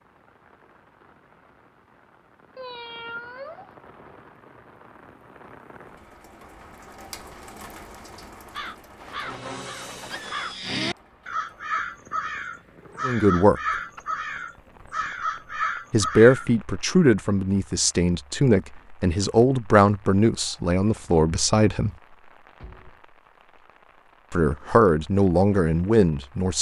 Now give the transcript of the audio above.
Doing good work. His bare feet protruded from beneath his stained tunic, and his old brown burnous lay on the floor beside him. For heard no longer in wind nor